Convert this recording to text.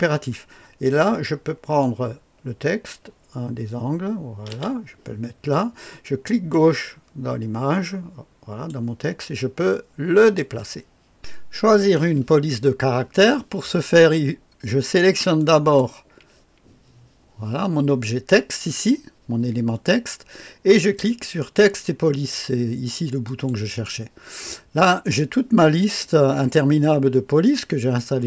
impératif. Et là, je peux prendre le texte, un des angles, voilà, je peux le mettre là. Je clique gauche dans l'image, voilà, dans mon texte, et je peux le déplacer. Choisir une police de caractère. Pour ce faire, je sélectionne d'abord voilà, mon objet texte ici, mon élément texte, et je clique sur texte et police. C'est ici le bouton que je cherchais. Là, j'ai toute ma liste interminable de polices que j'ai installées